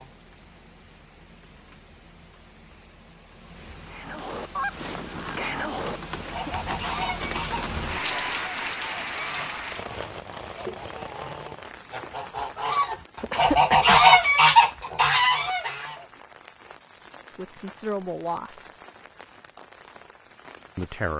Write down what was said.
With considerable loss. The terror.